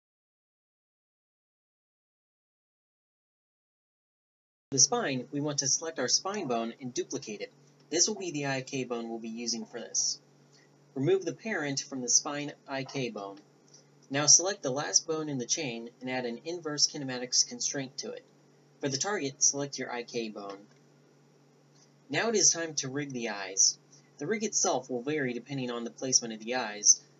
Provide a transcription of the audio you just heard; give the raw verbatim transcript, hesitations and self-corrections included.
The spine, we want to select our spine bone and duplicate it. This will be the I K bone we'll be using for this. Remove the parent from the spine I K bone. Now select the last bone in the chain and add an inverse kinematics constraint to it. For the target, select your I K bone. Now it is time to rig the eyes. The rig itself will vary depending on the placement of the eyes,